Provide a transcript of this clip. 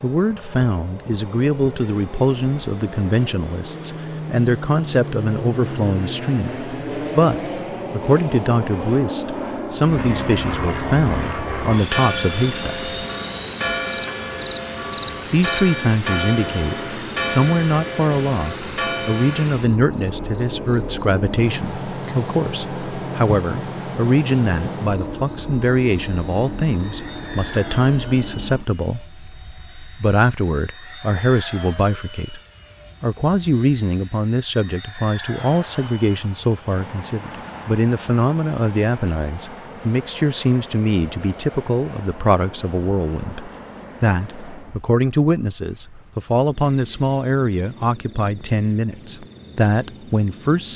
The word found is agreeable to the repulsions of the conventionalists and their concept of an overflowing stream. But, according to Dr. Buist, some of these fishes were found on the tops of haystacks. These three factors indicate, somewhere not far aloft, a region of inertness to this Earth's gravitation. Of course, however, a region that, by the flux and variation of all things, must at times be susceptible. But afterward, our heresy will bifurcate. Our quasi-reasoning upon this subject applies to all segregations so far considered. But in the phenomena of the Apennines, mixture seems to me to be typical of the products of a whirlwind. That, according to witnesses, the fall upon this small area occupied 10 minutes. That, when first